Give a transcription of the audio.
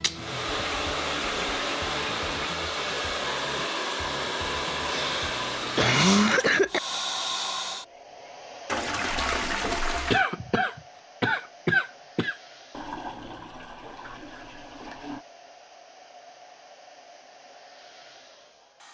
(no speech)